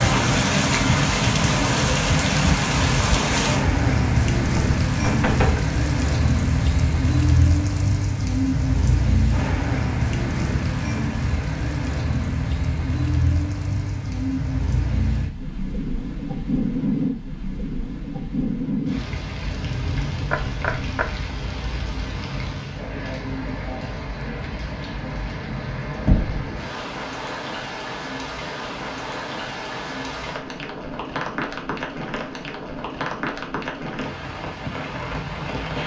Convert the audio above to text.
(no speech)